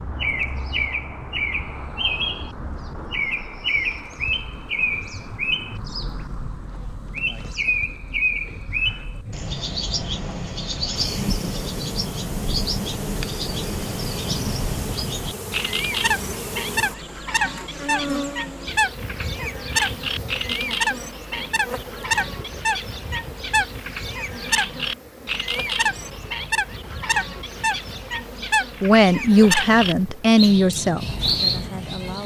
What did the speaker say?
When you haven't any yourself.